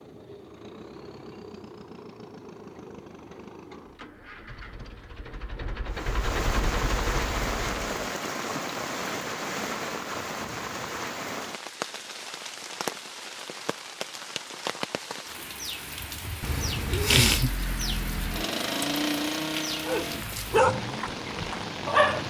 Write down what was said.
(no speech)